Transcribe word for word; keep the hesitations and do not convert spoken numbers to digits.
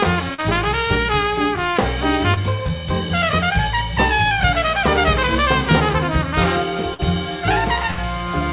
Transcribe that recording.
(no speech)